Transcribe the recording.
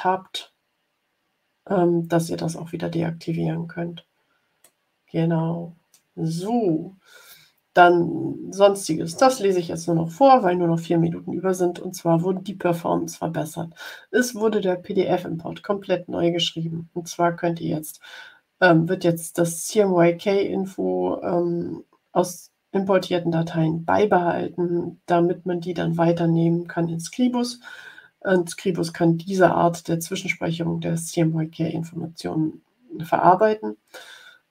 habt, dass ihr das auch wieder deaktivieren könnt. Genau. So. Dann Sonstiges. Das lese ich jetzt nur noch vor, weil nur noch 4 Minuten über sind. Und zwar wurde die Performance verbessert. Es wurde der PDF-Import komplett neu geschrieben. Und zwar könnt ihr jetzt, wird jetzt das CMYK-Info aus importierten Dateien beibehalten, damit man die dann weiternehmen kann in Scribus. Und Scribus kann diese Art der Zwischenspeicherung der CMYK-Informationen verarbeiten.